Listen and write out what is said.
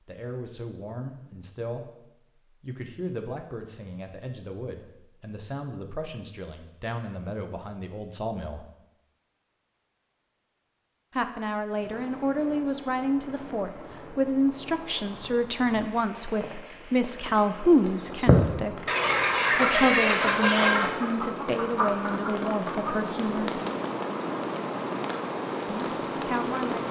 The air was so warm and still. You could hear the blackbirds singing at the edge of the wood, and the sound of the Prussians drilling down in the meadow behind the old sawmill. Half an hour later an orderly was riding to the fort with instructions to return at once with Miss Calhoun's candlestick. The troubles of the morning seemed to fade away under the warmth of her humor. Count Marlanx